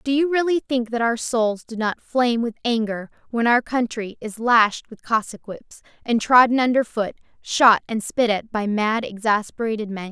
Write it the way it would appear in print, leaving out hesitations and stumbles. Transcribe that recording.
Do you really think that our souls do not flame with anger when our country is lashed with Cossack whips and trodden underfoot, shot and spit at by mad, exasperated men?